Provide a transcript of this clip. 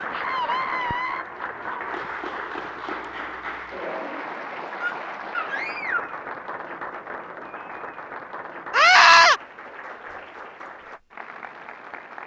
(no speech)